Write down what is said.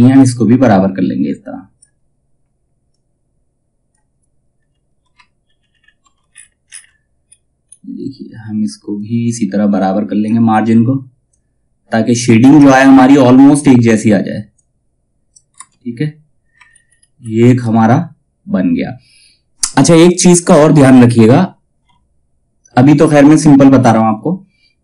हम इसको भी बराबर कर लेंगे इस तरह। देखिए हम इसको भी इसी तरह बराबर कर लेंगे मार्जिन को, ताकि शेडिंग जो है हमारी ऑलमोस्ट एक जैसी आ जाए। ठीक है, ये एक हमारा बन गया। अच्छा, एक चीज का और ध्यान रखिएगा, अभी तो खैर मैं सिंपल बता रहा हूं आपको,